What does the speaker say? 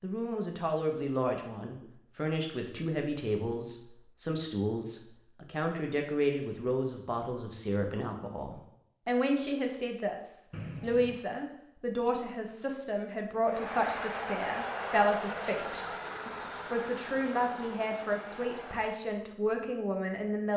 The room was a tolerably large one, furnished with 2 heavy tables, some stools, a counter decorated with rows of bottles of syrup and alcohol. And when she had said this, Louisa, the daughter his system had brought to such despair, fell at his feet. Was the true love he had for a sweet, patient, working woman in the